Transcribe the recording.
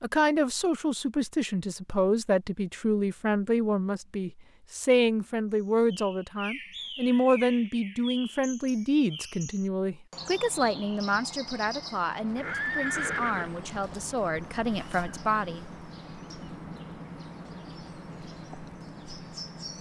A kind of social superstition to suppose that to be truly friendly one must be saying friendly words all the time, any more than be doing friendly deeds continually. Quick as lightning, the monster put out a claw and nipped the prince's arm, which held the sword, cutting it from its body.